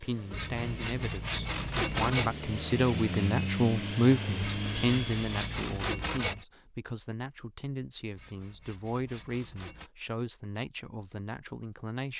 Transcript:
opinion stands in evidence, if one but consider with the natural movement tends in the natural order of things, because the natural tendency of things devoid of reason shows the nature of the natural inclination.